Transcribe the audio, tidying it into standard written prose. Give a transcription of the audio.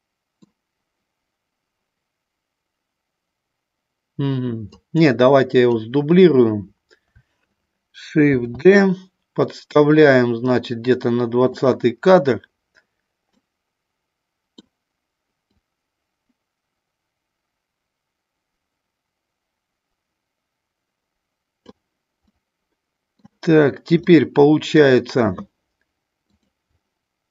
Нет, давайте я его сдублирую. Shift-D. Подставляем, значит, где-то на 20-й кадр. Так, теперь получается